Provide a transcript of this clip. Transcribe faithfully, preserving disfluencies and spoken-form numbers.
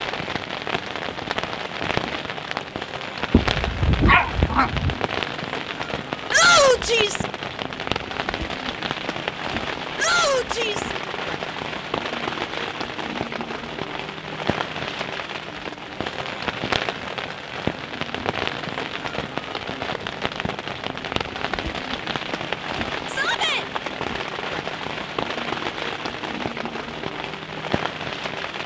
Oh, jeez! Oh, jeez!